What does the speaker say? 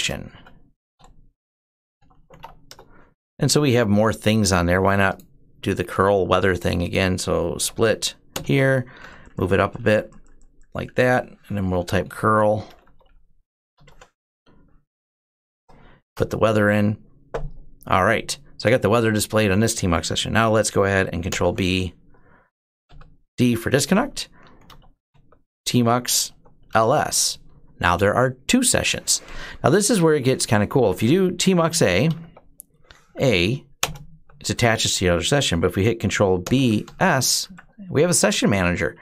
And so we have more things on there. Why not do the curl weather thing again? So split here, move it up a bit like that, and then we'll type curl. Put the weather in. All right, so I got the weather displayed on this TMUX session. Now let's go ahead and Control B, D for disconnect, TMUX LS. Now there are 2 sessions. Now this is where it gets kind of cool. If you do TMUX A, it attaches to the other session, but if we hit Control B, S, we have a session manager.